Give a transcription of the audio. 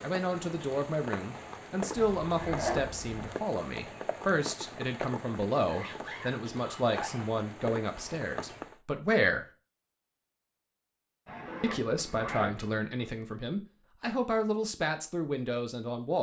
I went on to the door of my room, and still a muffled step seemed to follow me. First, it had come from below, then it was much like someone going upstairs. But where? Ridiculous by trying to learn anything from him. I hope our little spats through windows and on walls